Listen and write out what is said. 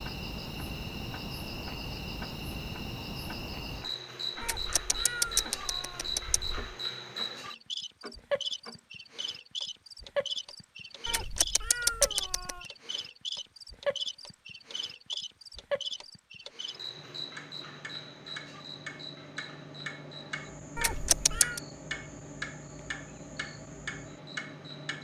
(no speech)